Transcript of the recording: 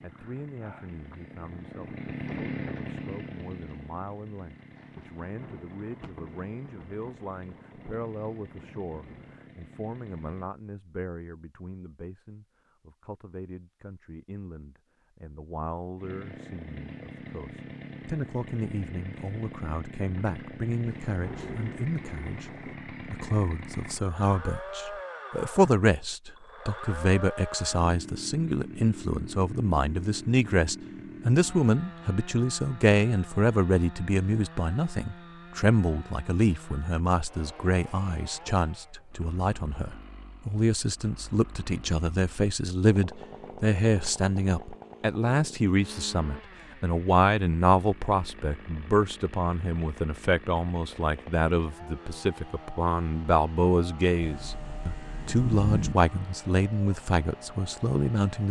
At 3 in the afternoon, he found himself at the foot of a slope more than a mile in length, which ran to the ridge of a range of hills lying parallel with the shore, and forming a monotonous barrier between the basin of cultivated country inland and the wilder scenery of the coast. 10 o'clock in the evening, all the crowd came back, bringing the carriage, and in the carriage, the clothes of Sir Hawerburch. For the rest, Dr. Weber exercised a singular influence over the mind of this negress, and this woman, habitually so gay and forever ready to be amused by nothing, trembled like a leaf when her master's grey eyes chanced to alight on her. All the assistants looked at each other, their faces livid, their hair standing up. At last he reached the summit, and a wide and novel prospect burst upon him with an effect almost like that of the Pacific upon Balboa's gaze. 2 large wagons laden with faggots were slowly mounting